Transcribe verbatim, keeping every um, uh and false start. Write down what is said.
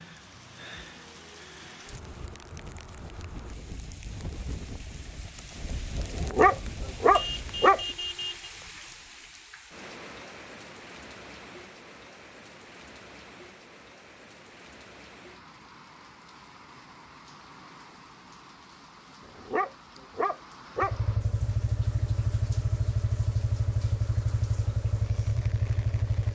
(no speech)